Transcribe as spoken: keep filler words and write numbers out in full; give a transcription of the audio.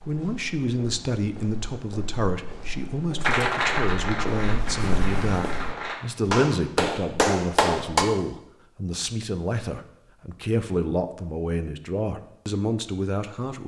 When once she was in the study in the top of the turret, she almost forgot the terrors which lay outside in the dark. Mister Lindsay picked up Gilverthwaite's will and the Smeaton letter, and carefully locked them away in his drawer. He was a monster without heart